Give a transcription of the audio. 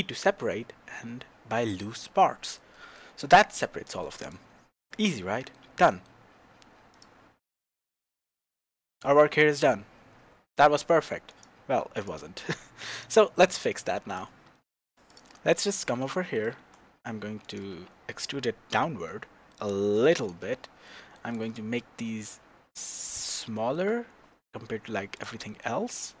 to separate and by loose parts. So that separates all of them. Easy, right? Done. Our work here is done. That was perfect. Well, it wasn't. So let's fix that now. Let's just come over here. I'm going to extrude it downward a little bit. I'm going to make these smaller compared to like everything else.